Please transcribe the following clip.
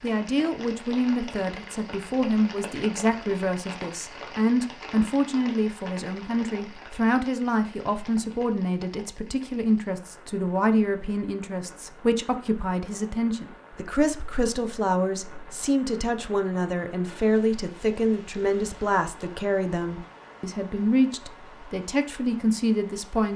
The ideal which William III had set before him was the exact reverse of this, and, unfortunately for his own country, throughout his life he often subordinated its particular interests to the wider European interests which occupied his attention. The crisp crystal flowers seemed to touch one another and fairly to thicken the tremendous blast that carried them. This had been reached. They tactfully conceded this point